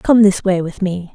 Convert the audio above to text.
Come this way with me.